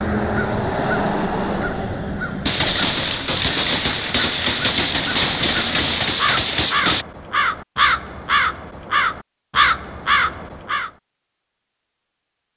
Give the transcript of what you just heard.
(no speech)